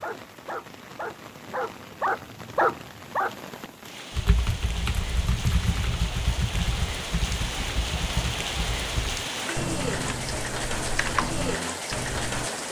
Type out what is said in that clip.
(no speech)